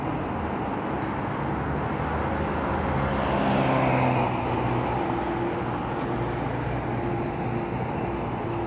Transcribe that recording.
(no speech)